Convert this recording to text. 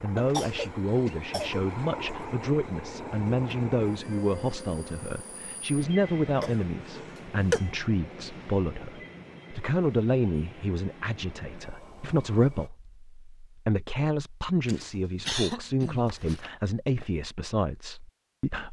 And though as she grew older she showed much adroitness in managing those who were hostile to her, she was never without enemies, and intrigues followed her. To Colonel Delaney he was an agitator, if not a rebel, and the careless pungency of his talk soon classed him as an atheist besides.